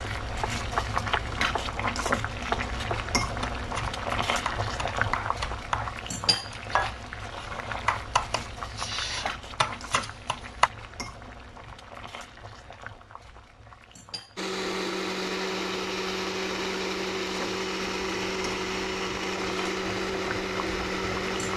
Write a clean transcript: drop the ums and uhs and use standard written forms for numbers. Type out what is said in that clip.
(no speech)